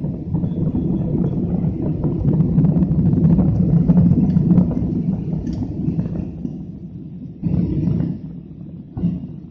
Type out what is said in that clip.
(no speech)